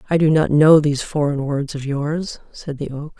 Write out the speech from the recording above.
"I do not know these foreign words of yours," said the oak.